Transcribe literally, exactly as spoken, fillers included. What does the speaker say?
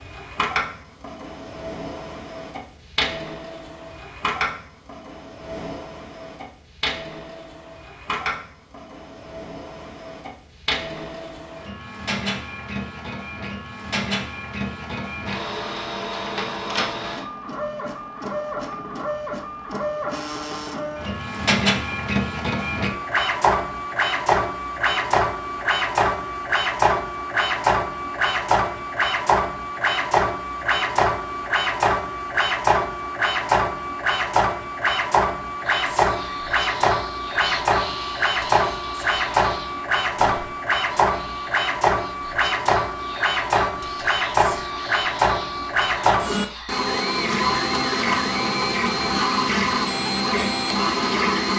(no speech)